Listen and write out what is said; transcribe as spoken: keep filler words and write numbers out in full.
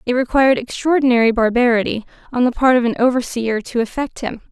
It required extraordinary barbarity on the part of an overseer to effect him.